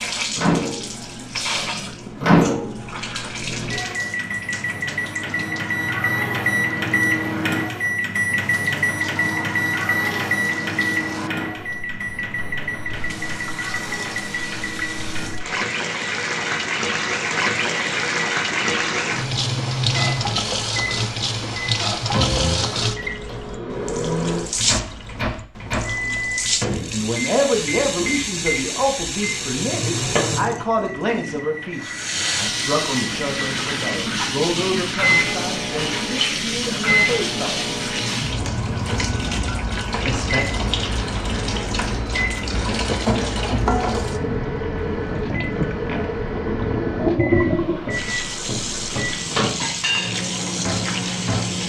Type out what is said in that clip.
Whenever the evolutions of the Opal Beast permitted, I caught a glance of her features. I struck on the shelter of her bag, rolled over the cover side, and disappeared in her waistline.